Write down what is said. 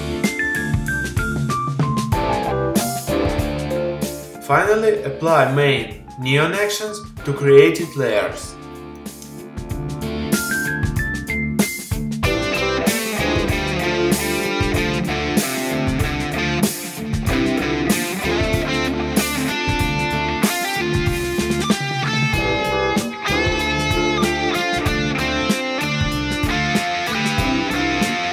Finally, apply main neon actions to created layers.